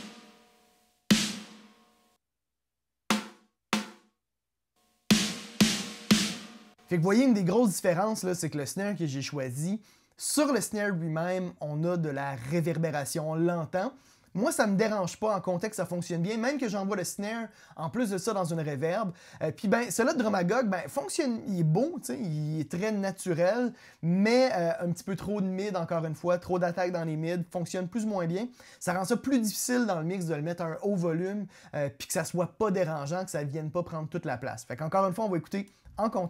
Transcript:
Fait que vous voyez, une des grosses différences, c'est que le snare que j'ai choisi, sur le snare lui-même, on a de la réverbération, on l'entend. Moi, ça me dérange pas, en contexte, ça fonctionne bien, même que j'envoie le snare, en plus de ça, dans une reverb. Puis ben, celui-là de Drumagog, ben, fonctionne, il est beau, il est très naturel, mais un petit peu trop de mid, encore une fois, trop d'attaque dans les mids, fonctionne plus ou moins bien. Ça rend ça plus difficile dans le mix de le mettre à un haut volume, puis que ça soit pas dérangeant, que ça vienne pas prendre toute la place. Fait qu'encore une fois, on va écouter en contexte.